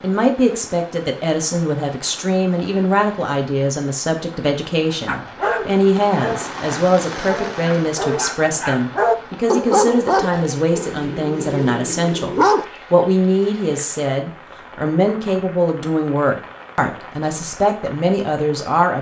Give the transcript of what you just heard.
It might be expected that Edison would have extreme and even radical ideas on the subject of education, and he has, as well as a perfect readiness to express them, because he considers that time is wasted on things that are not essential. What we need, he has said, are men capable of doing work, and I suspect that many others are